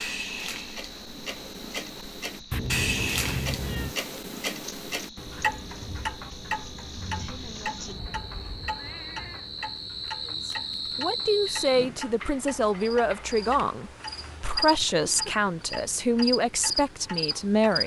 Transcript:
What do you say to the Princess Elvira of Tregong? Precious Countess, whom you expect me to marry.